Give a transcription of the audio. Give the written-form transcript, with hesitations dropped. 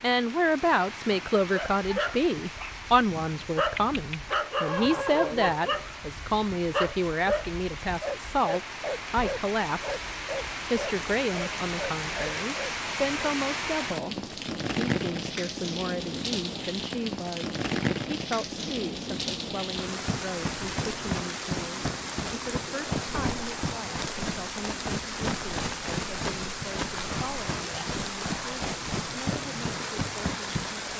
And whereabouts may Clover Cottage be? On Wandsworth Common. When he said that, as calmly as if he were asking me to pass the salt, I collapsed. Mr. Graham, on the contrary, bent almost double. He seemed scarcely more at his ease than she was. He felt, too, something swelling in his throat and twitching in his nose, and for the first time in his life he felt on the point of wheezing, as had been the case in the following morning when Mr. Smith had made his report to Mrs.